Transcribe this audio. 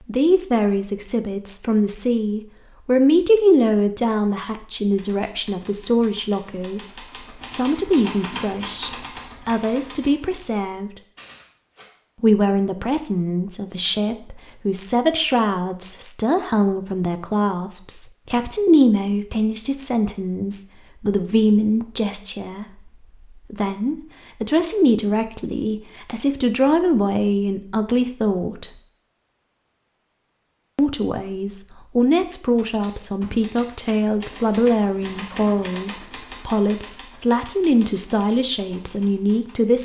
These various exhibits from the sea were immediately lowered down the hatch in the direction of the storage lockers, some to be eaten fresh, others to be preserved. We were in the presence of a ship whose severed shrouds still hung from their clasps. Captain Nemo finished his sentence with a vehement gesture. Then, addressing me directly, as if to drive away an ugly thought: "Waterways or nets brought up some peacock-tailed flabellarian coral, polyps flattened into stylish shapes and unique to this